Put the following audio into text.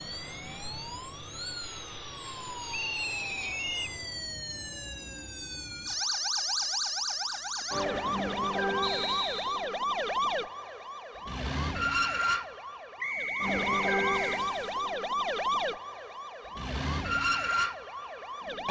(no speech)